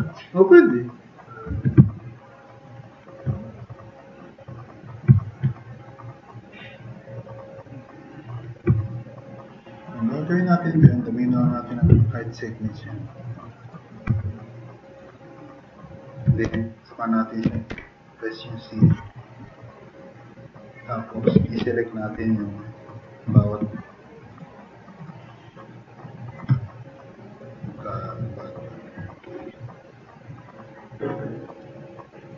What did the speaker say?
Open it. Gawin natin yan, tumino natin ang height segments yan. Then, saka natin press yung C. Tapos, i-select natin yung bawat